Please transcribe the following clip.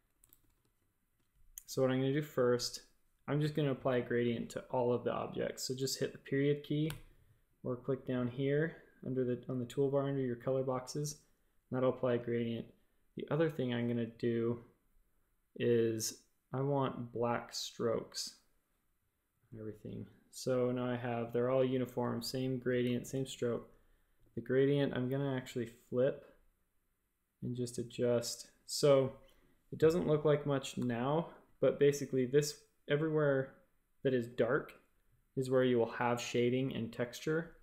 So what I'm going to do first, I'm just going to apply a gradient to all of the objects. So just hit the period key or click down here on the toolbar under your color boxes, and that'll apply a gradient. The other thing I'm going to do is I want black strokes and everything. So now they're all uniform, same gradient, same stroke. The gradient I'm going to actually flip and just adjust. So it doesn't look like much now, but basically this, everywhere that is dark is where you will have shading and texture.